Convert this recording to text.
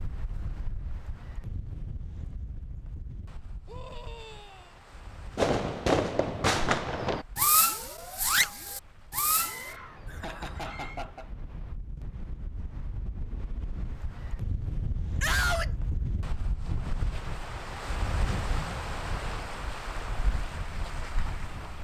(no speech)